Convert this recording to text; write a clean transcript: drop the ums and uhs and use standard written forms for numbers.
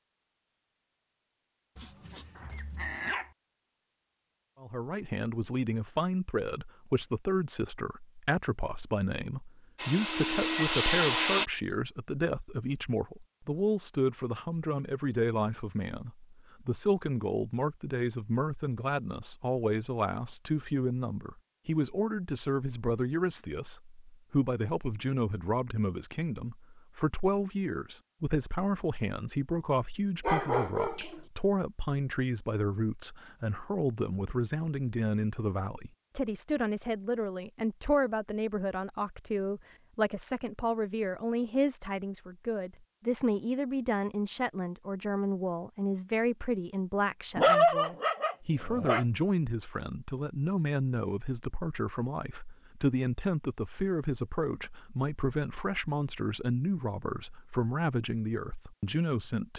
while her right hand was leading a fine thread which the third sister, Atropos by name, used to cut with a pair of sharp shears at the death of each mortal. The wool stood for the humdrum everyday life of man. The silk and gold marked the days of mirth and gladness, always, alas, too few in number. He was ordered to serve his brother Eurystheus, who by the help of Juno had robbed him of his kingdom, for 12 years. With his powerful hands he broke off huge pieces of rock, tore up pine trees by their roots, and hurled them with resounding din into the valley. Teddy stood on his head literally and tore about the neighborhood on Octu like a second Paul Revere, only his tidings were good. This may either be done in Shetland or German wool, and is very pretty in black Shetland wool. He further enjoined his friend to let no man know of his departure from life, to the intent that the fear of his approach might prevent fresh monsters and new robbers from ravaging the earth. Juno sent